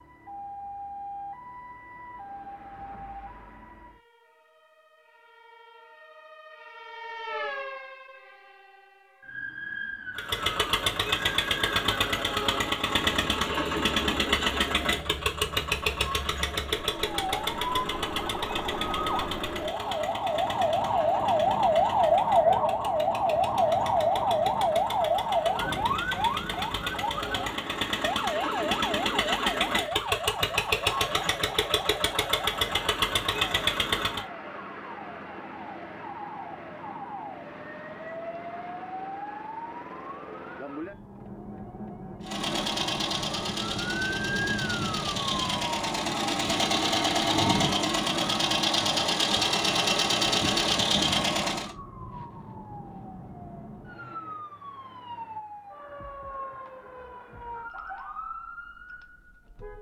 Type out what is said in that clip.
(no speech)